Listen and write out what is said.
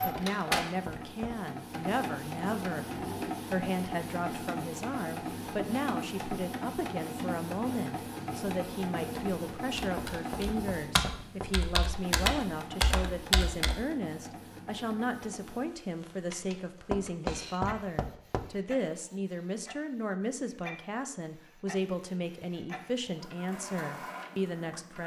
But now I never can. Never, never. Her hand had dropped from his arm, but now she put it up again for a moment, so that he might feel the pressure of her fingers. If he loves me well enough to show that he is in earnest, I shall not disappoint him for the sake of pleasing his father. To this, neither Mr. nor Mrs. Boncassen was able to make any efficient answer. Be the next